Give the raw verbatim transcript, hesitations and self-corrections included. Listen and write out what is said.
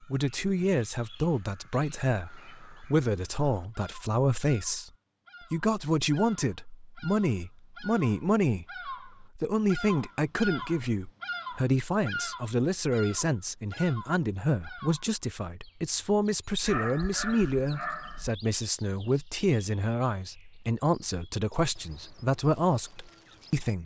Would the two years have dulled that bright hair, withered at all that flower face? You got what you wanted. Money, money, money. The only thing I couldn't give you. Her defiance of the literary sense in him and in her was justified. It's for Miss Priscilla and Miss Amelia, said Missus Snow with tears in her eyes, in answer to the questions that were asked. Anything